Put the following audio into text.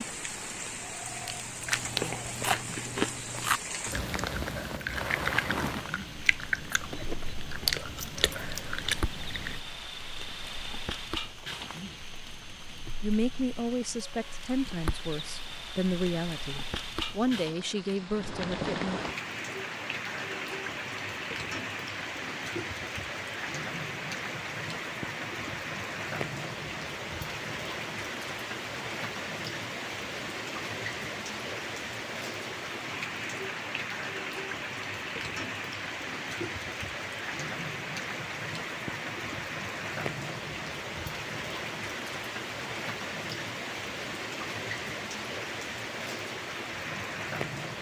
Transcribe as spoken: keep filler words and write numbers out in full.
You make me always suspect ten times worse than the reality. One day she gave birth to her kitten.